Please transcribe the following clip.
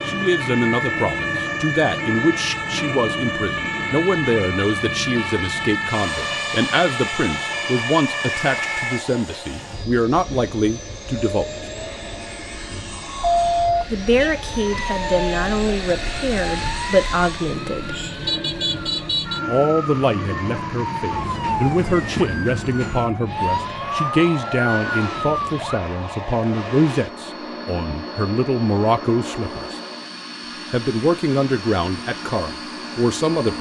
She lives in another province to that in which she was imprisoned. No one there knows that she is an escaped convict, and as the prince was once attached to this embassy, we are not likely to divulge. The barricade had been not only repaired, but augmented. All the light had left her face, and with her chin resting upon her breast, she gazed down in thoughtful silence upon the rosettes on her little Morocco slippers. Have been working underground at Kara, or some other